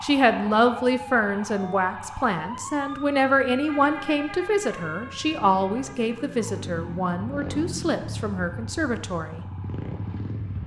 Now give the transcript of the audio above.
She had lovely ferns and wax plants, and whenever anyone came to visit her, she always gave the visitor 1 or 2 slips from her conservatory.